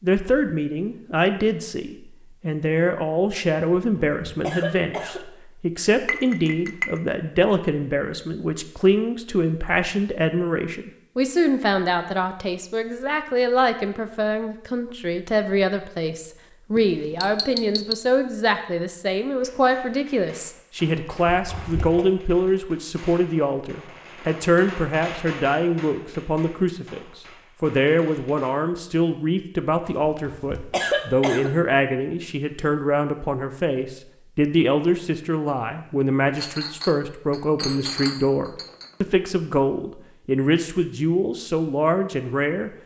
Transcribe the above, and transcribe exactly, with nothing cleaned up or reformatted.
Their third meeting I did see, and there all shadow of embarrassment had vanished, except, indeed, of that delicate embarrassment which clings to impassioned admiration. We soon found out that our tastes were exactly alike in preferring the country to every other place. Really, our opinions were so exactly the same, it was quite ridiculous. She had clasped the golden pillars which supported the altar, had turned perhaps her dying looks upon the crucifix, for there was one arm still wreathed about the altar foot, though in her agony she had turned round upon her face, did the elder sister lie when the magistrates first broke open the street door. A crucifix of gold, enriched with jewels so large and rare,